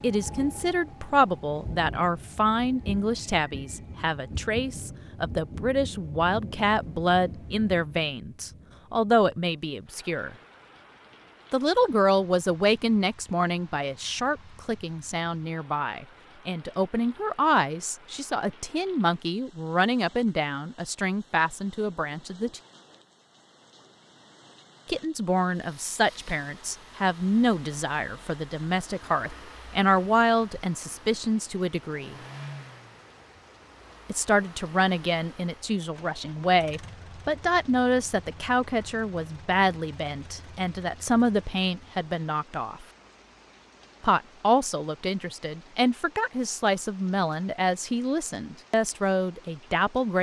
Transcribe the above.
It is considered probable that our fine English tabbies have a trace of the British wildcat blood in their veins, although it may be obscure. The little girl was awakened next morning by a sharp clicking sound nearby, and opening her eyes, she saw a tin monkey running up and down a string fastened to a branch of the tree. Kittens born of such parents have no desire for the domestic hearth and are wild and suspicious to a degree. It started to run again in its usual rushing way, but Dot noticed that the cowcatcher was badly bent and that some of the paint had been knocked off. Pot also looked interested and forgot his slice of melon as he listened. Just rode a dapple gray